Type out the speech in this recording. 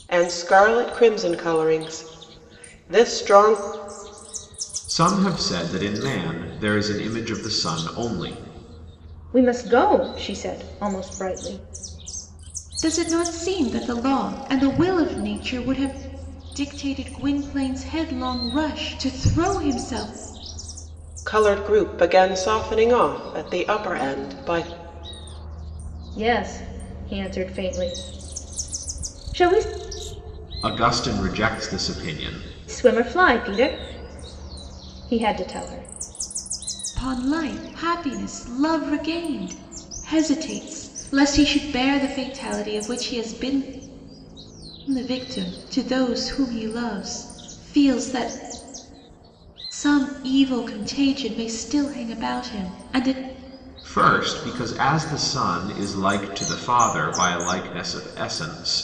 and scarlet crimson colorings. This strong... Some have said that in man there is an image of the sun only. We must go, she said, almost brightly. Does it not seem that the law and the will of nature would have dictated Gwynplaine's headlong rush to throw himself? Colored group began softening off at the upper end by... Yes, he answered faintly. Shall we... Augustine rejects this opinion. Swim or fly, Peter? He had to tell her. Upon life, happiness, love regained, hesitates, lest he should bear the fatality of which he has been the victim to those whom he loves, feels that some evil contagion may still hang about him, and it... First, because as the Son is like to the Father by a likeness of essence,